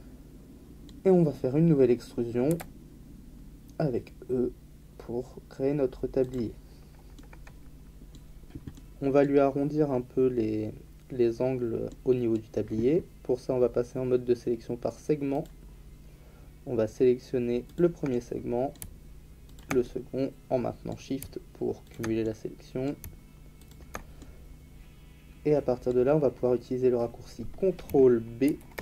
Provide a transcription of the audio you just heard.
Et on va faire une nouvelle extrusion avec E pour créer notre tablier. On va lui arrondir un peu les angles au niveau du tablier. Pour ça, on va passer en mode de sélection par segment. On va sélectionner le premier segment, le second, en maintenant Shift pour cumuler la sélection. Et à partir de là, on va pouvoir utiliser le raccourci CTRL B